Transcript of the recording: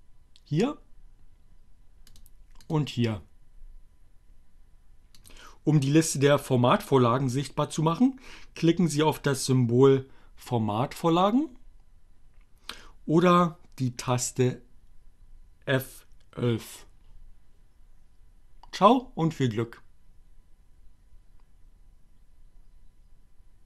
hier und hier. Um die Liste der Formatvorlagen sichtbar zu machen, klicken Sie auf das Symbol Formatvorlagen oder die Taste F11. Ciao und viel Glück!